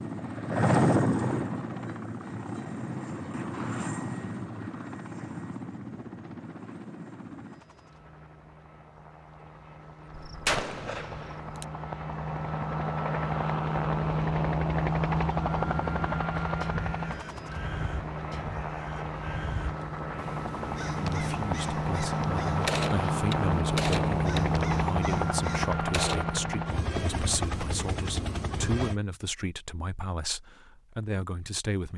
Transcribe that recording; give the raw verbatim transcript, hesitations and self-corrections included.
Of the street to my palace, and they are going to stay with me.